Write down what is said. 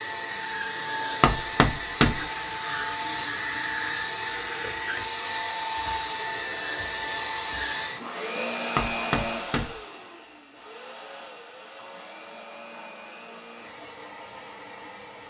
(no speech)